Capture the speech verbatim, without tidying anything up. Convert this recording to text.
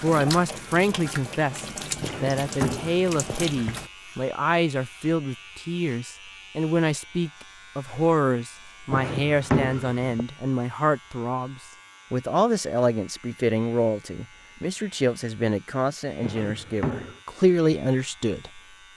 For I must frankly confess that at the tale of pity, my eyes are filled with tears, and when I speak of horrors, my hair stands on end, and my heart throbs. With all this elegance befitting royalty, Mister Childs has been a constant and generous giver, clearly understood.